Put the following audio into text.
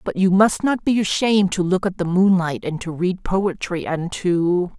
But you must not be ashamed to look at the moonlight and to read poetry and to